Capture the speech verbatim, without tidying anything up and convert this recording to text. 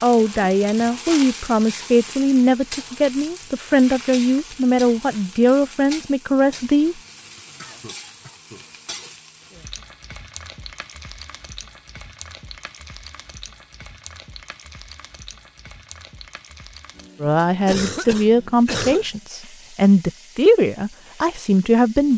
Oh, Diana, will you promise faithfully never to forget me, the friend of your youth, no matter what dearer friends may caress thee? I had severe complications, and diphtheria. I seem to have been